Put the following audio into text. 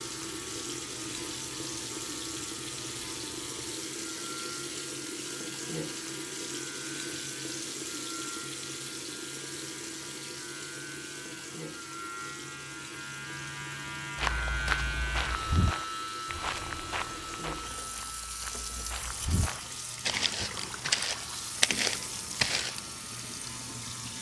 (no speech)